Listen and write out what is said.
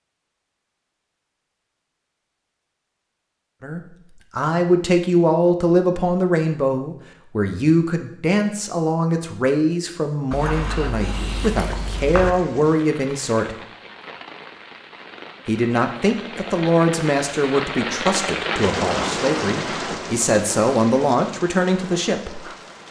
I would take you all to live upon the rainbow, where you could dance along its rays from morning till night, without a care or worry of any sort. He did not think that the Lords Master were to be trusted to abolish slavery. He said so on the launch, returning to the ship.